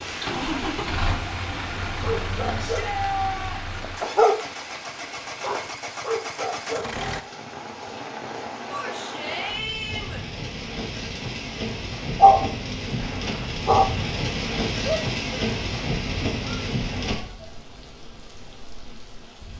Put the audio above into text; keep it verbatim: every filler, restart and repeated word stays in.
(no speech)